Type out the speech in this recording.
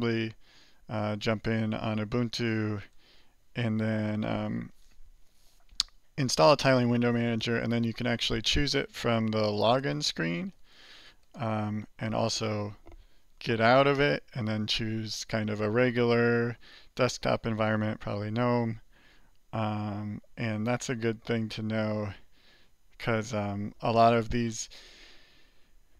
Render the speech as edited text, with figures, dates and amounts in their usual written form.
jump in on Ubuntu and then install a tiling window manager, and then you can actually choose it from the login screen, and also get out of it and then choose kind of a regular desktop environment, probably GNOME, and that's a good thing to know, because a lot of these